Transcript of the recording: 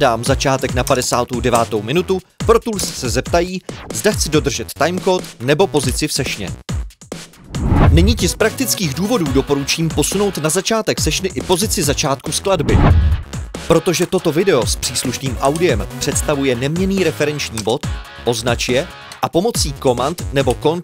Dám začátek na 59. minutu, Pro Tools se zeptají, zda chci dodržet timecode nebo pozici v sessionu. Nyní ti z praktických důvodů doporučím posunout na začátek sessiony i pozici začátku skladby. Protože toto video s příslušným audiem představuje neměnný referenční bod, označ je a pomocí komand nebo Ctrl